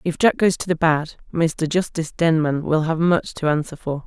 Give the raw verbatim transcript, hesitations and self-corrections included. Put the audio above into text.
If Jack goes to the bad, Mister Justice Denman will have much to answer for.